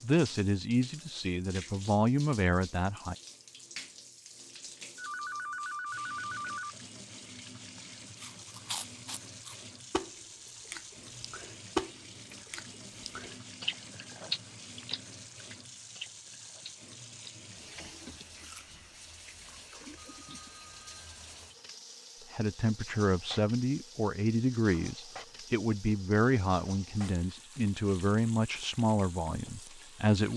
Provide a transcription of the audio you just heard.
This it is easy to see that if a volume of air at that height had a temperature of 70 or 80 degrees, it would be very hot when condensed into a very much smaller volume, as it